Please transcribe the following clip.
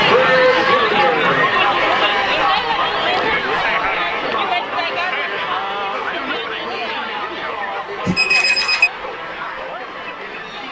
(no speech)